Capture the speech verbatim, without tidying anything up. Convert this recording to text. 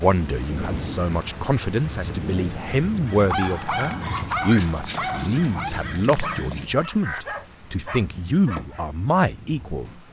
wonder you had so much confidence as to believe him worthy of her. You must needs have lost your judgment to think you are my equal.